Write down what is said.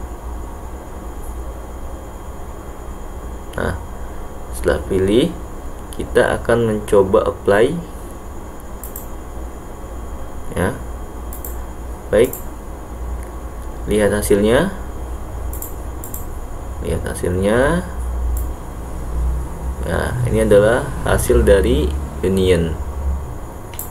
Nah, setelah pilih, kita akan mencoba apply ya. Baik, lihat hasilnya. Nah, ini adalah hasil dari union.